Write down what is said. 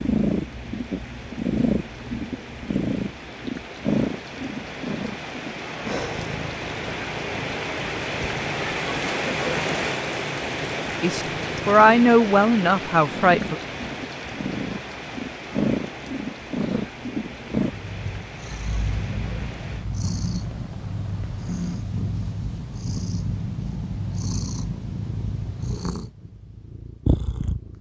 For I know well enough how frightful.